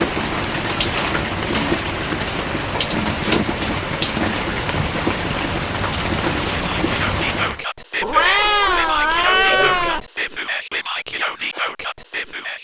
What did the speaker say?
(no speech)